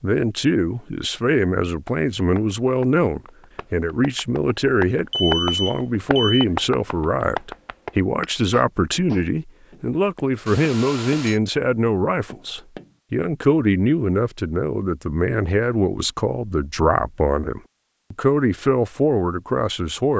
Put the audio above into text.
Then, too, his fame as a plainsman was well known, and it reached military headquarters long before he himself arrived. He watched his opportunity, and luckily for him, those Indians had no rifles. Young Cody knew enough to know that the man had what was called the drop on him. Cody fell forward across his horse